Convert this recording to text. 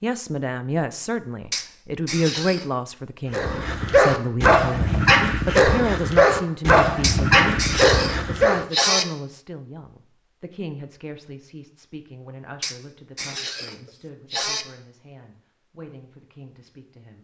"Yes, madame, yes, certainly. It would be a great loss for the king," said Louis coldly. "But the peril does not seem to me to be so great. Besides, the cardinal is still young." The king had scarcely ceased speaking when an usher lifted the tapestry and stood with a paper in his hand, waiting for the king to speak to him.